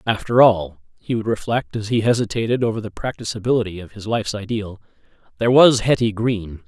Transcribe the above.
After all, he would reflect as he hesitated over the practicability of his life's ideal, there was Hetty Green,